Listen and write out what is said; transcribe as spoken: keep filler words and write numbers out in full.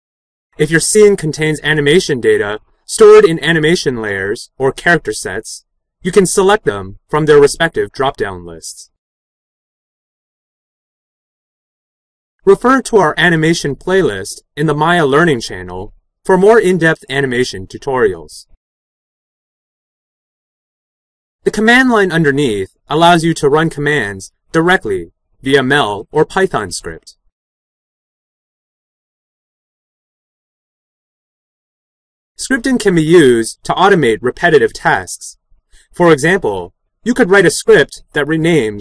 If your scene contains animation data stored in animation layers or character sets, you can select them from their respective drop-down lists. Refer to our animation playlist in the Maya Learning channel for more in-depth animation tutorials. The command line underneath allows you to run commands directly via M L or Python script. Scripting can be used to automate repetitive tasks. For example, you could write a script that renames